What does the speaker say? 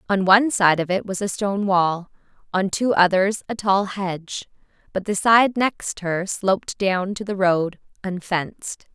On one side of it was a stone wall, on two others a tall hedge, but the side next her sloped down to the road, unfenced.